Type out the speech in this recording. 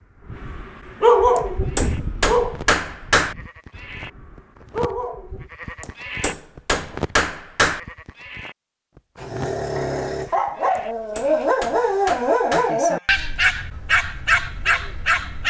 (no speech)